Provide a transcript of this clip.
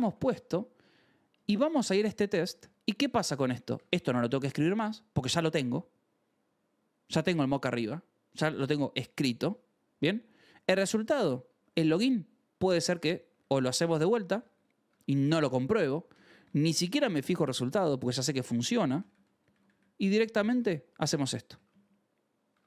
hemos puesto y vamos a ir a este test. ¿Y qué pasa con esto? Esto no lo tengo que escribir más porque ya lo tengo. Ya tengo el mock arriba. Ya lo tengo escrito. ¿Bien? El resultado, el login, puede ser que o lo hacemos de vuelta y no lo compruebo. Ni siquiera me fijo el resultado porque ya sé que funciona. Y directamente hacemos esto.